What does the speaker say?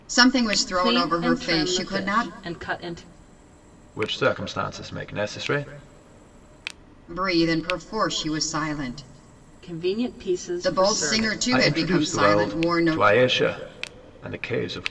Something was thrown over her face. She could not... And cut into... Which circumstances make necessary? Breathe, and perforce she was silent. Convenient pieces. The bold singer too had become silent, wore no... to Ayesha and the caves of